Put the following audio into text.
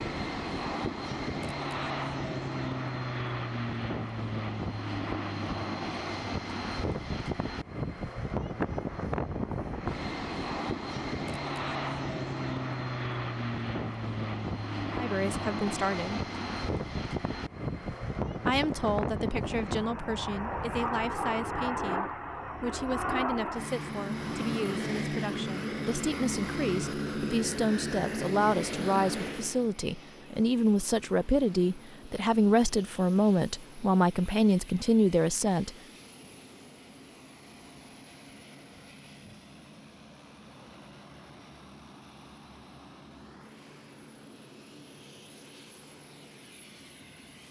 Have been started. I am told that the picture of General Pershing is a life-size painting, which he was kind enough to sit for to be used in this production. The steepness increased, but these stone steps allowed us to rise with facility, and even with such rapidity that having rested for a moment while my companions continued their ascent,